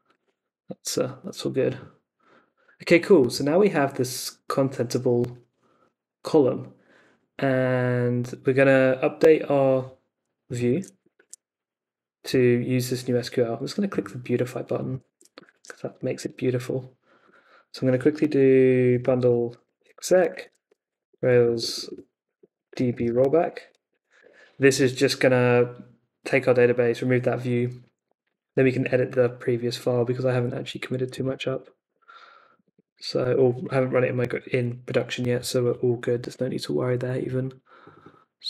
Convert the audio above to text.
That's all good. Okay, cool. So now we have this contentable column, and we're gonna update our view to use this new SQL. I'm just gonna click the beautify button because that makes it beautiful. So I'm gonna quickly do bundle exec Rails DB rollback. This is just gonna take our database, remove that view. Then we can edit the previous file because I haven't actually committed too much up. So, or haven't run it in production yet, so we're all good. There's no need to worry there even.